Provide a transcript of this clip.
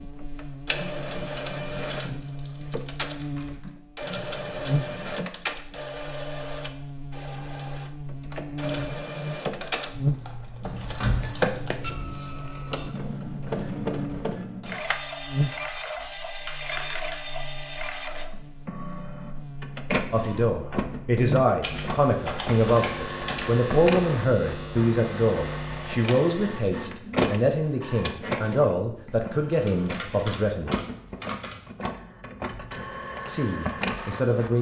Off-you-door. It is I, Hanukkah, king of Oxford. When the poor woman heard who is at door, she rose with haste, and let in the king, and all that could get in of his retinue. See, instead of a green